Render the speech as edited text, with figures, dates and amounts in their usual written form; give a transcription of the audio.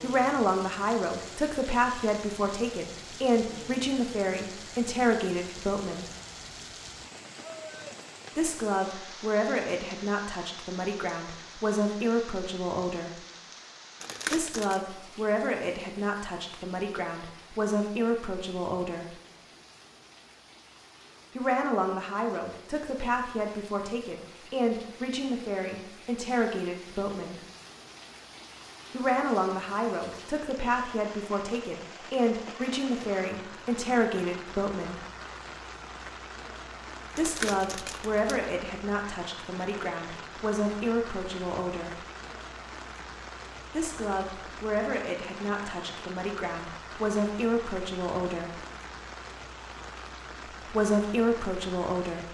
He ran along the high road, took the path he had before taken, and, reaching the ferry, interrogated the boatman. This glove, wherever it had not touched the muddy ground, was of irreproachable odor. This glove, wherever it had not touched the muddy ground, was of irreproachable odor. He ran along the high road, took the path he had before taken, and, reaching the ferry, interrogated the boatman. He ran along the high road, took the path he had before taken, and, reaching the ferry, interrogated the boatman. This glove, wherever it had not touched the muddy ground, was of irreproachable odor. This glove, wherever it had not touched the muddy ground, was of irreproachable odor.